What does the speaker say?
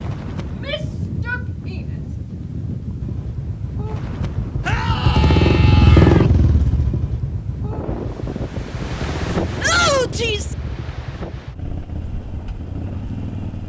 Mr. Penis! Oh, jeez!